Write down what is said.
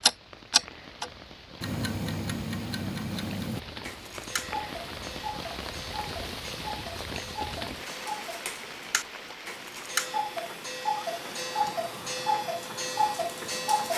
(no speech)